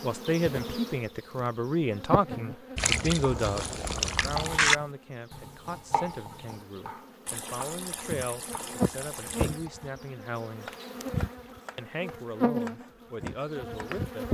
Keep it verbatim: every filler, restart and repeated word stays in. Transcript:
Whilst they had been peeping at the corroboree and talking, the dingo dog, prowling around the camp, had caught scent of the kangaroo, and following the trail, had set up an angry snapping and howling. And Hank were alone, where the others were with them.